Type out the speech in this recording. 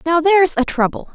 Now there's a trouble.